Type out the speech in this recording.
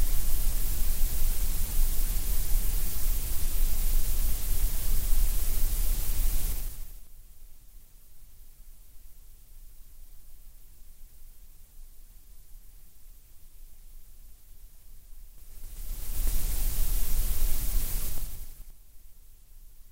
(no speech)